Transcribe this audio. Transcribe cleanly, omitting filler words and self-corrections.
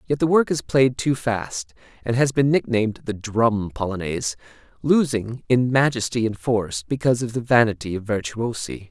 Yet the work is played too fast and has been nicknamed the drum polonaise, losing in majesty and force because of the vanity of virtuosi.